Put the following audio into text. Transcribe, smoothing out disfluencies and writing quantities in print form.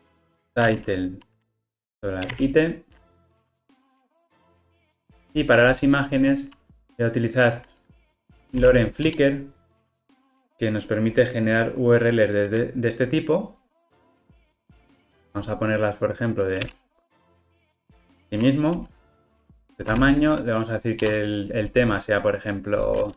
Title, $item. Y para las imágenes voy a utilizar Loren Flickr, que nos permite generar URLs de este tipo. Vamos a ponerlas, por ejemplo, de sí mismo, de tamaño. Le vamos a decir que el tema sea, por ejemplo,